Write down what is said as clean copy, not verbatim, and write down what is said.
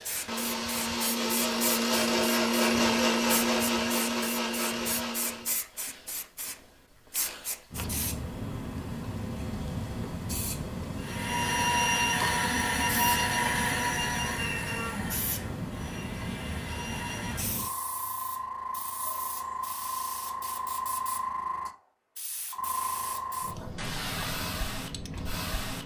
(no speech)